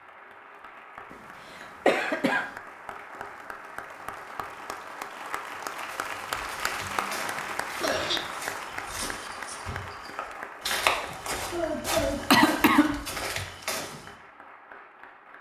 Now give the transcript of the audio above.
(no speech)